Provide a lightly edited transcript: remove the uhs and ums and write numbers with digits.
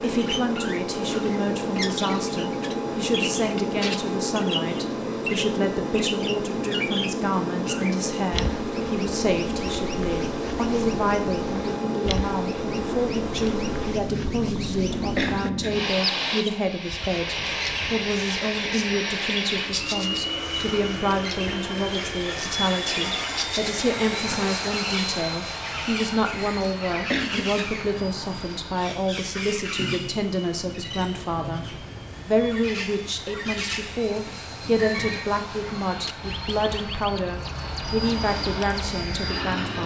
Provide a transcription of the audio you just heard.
If he clung to it, he should emerge from disaster, he should ascend again to the sunlight, he should let the bitter water drip from his garments and his hair, he was saved, he should live. On his arrival in the Rue de l'Orme, on the 4th of June, he had deposited it on a round table near the head of his bed. What was his own inward definitive response to the unbribable interrogatory of fatality? Let us here emphasize one detail. He was not won over, and was but little softened by all the solicitude and tenderness of his grandfather. The very room which, 8 months before, he had entered black with mud, with blood and powder, bringing back the grandson to the grandfather.